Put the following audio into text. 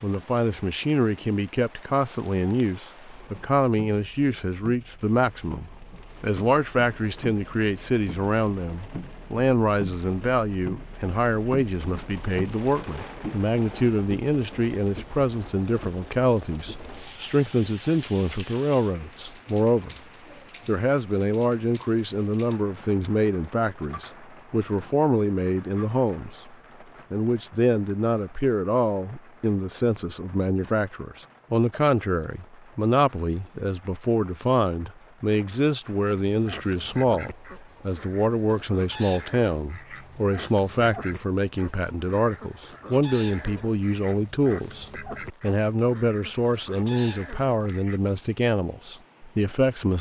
When the finest machinery can be kept constantly in use, economy in its use has reached the maximum. As large factories tend to create cities around them, land rises in value and higher wages must be paid to workmen. The magnitude of the industry and its presence in different localities strengthens its influence with the railroads. Moreover, there has been a large increase in the number of things made in factories, which were formerly made in the homes, and which then did not appear at all in the census of manufacturers. On the contrary, monopoly, as before defined, may exist where the industry is small, as the waterworks in a small town, or a small factory for making patented articles. 1 billion people use only tools, and have no better source and means of power than domestic animals. The effects